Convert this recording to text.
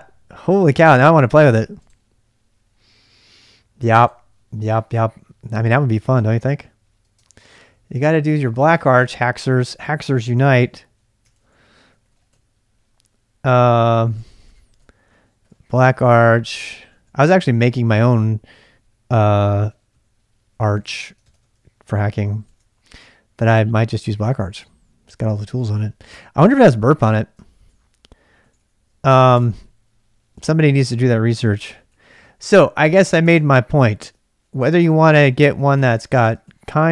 Holy cow, now I want to play with it. Yep. I mean, that would be fun, don't you think? You got to do your Black Arch, Haxors. Haxors Unite. Black Arch. I was actually making my own arch for hacking, but I might just use Black Arch. It's got all the tools on it. I wonder if it has burp on it. Somebody needs to do that research. So I guess I made my point. Whether you want to get one that's got